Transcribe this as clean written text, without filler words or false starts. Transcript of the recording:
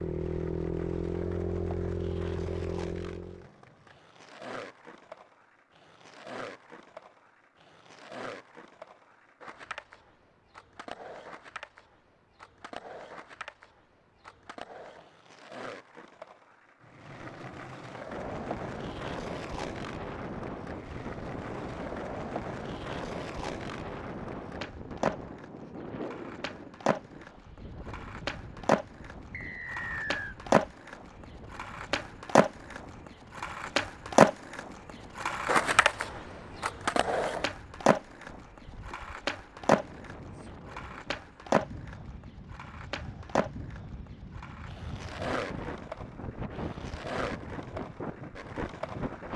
(no speech)